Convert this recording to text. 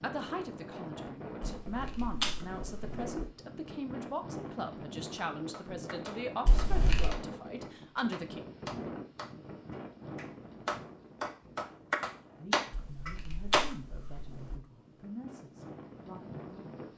At the height of the College Awards, Matt Monmouth announced that the president of the Cambridge Boxing Club had just challenged the president of the Oxford Club to fight under the King.